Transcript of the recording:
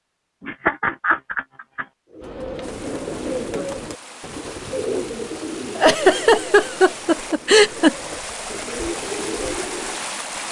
(no speech)